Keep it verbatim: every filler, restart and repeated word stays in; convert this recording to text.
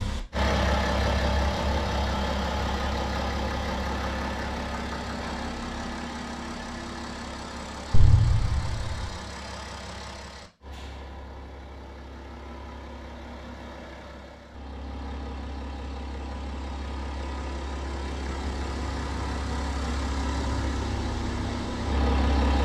(no speech)